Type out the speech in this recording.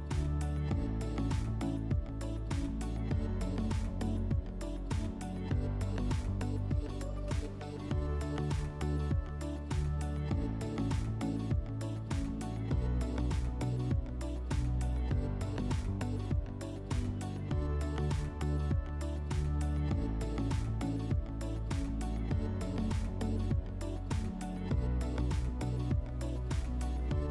(no speech)